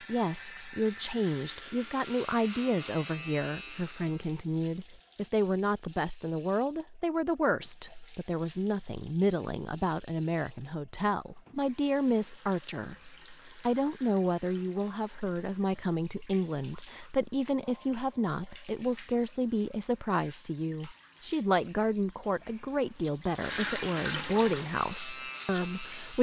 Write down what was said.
Yes, you're changed. You've got new ideas over here, her friend continued. If they were not the best in the world, they were the worst. But there was nothing middling about an American hotel. My dear Miss Archer, I don't know whether you will have heard of my coming to England, but even if you have not, it will scarcely be a surprise to you. She'd like Garden Court a great deal better if it were a boarding house.